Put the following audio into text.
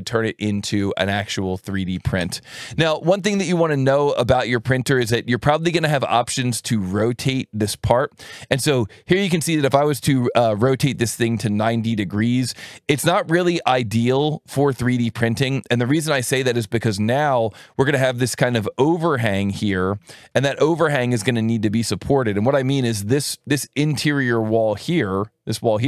turn it into an actual 3D print. Now, one thing that you want to know about your printer is that you're probably going to have options to rotate this part. And so here you can see that if I was to rotate this thing to 90 degrees, it's not really ideal for 3D printing. And the reason I say that is because now we're going to have this kind of overhang here, and that overhang is going to need to be supported. And what I mean is this interior wall here, this wall here,